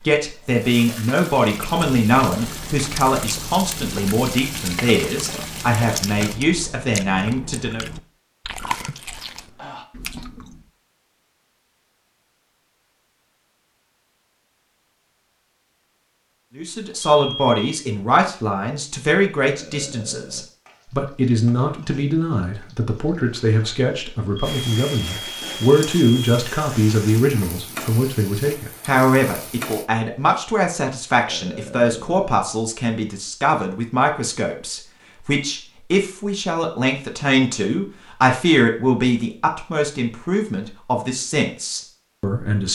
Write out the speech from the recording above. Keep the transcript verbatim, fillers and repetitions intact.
Yet, there being no body commonly known whose colour is constantly more deep than theirs, I have made use of their name to denote... lucid solid bodies in right lines to very great distances. But it is not to be denied that the portraits they have sketched of Republican government were too just copies of the originals from which they were taken. However, it will add much to our satisfaction if those corpuscles can be discovered with microscopes, which, if we shall at length attain to, I fear it will be the utmost improvement of this sense. And